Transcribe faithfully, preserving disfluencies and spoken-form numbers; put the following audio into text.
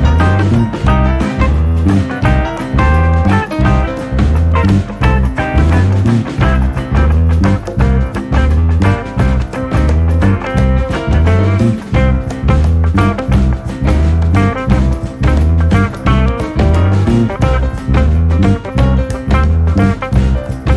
(no speech)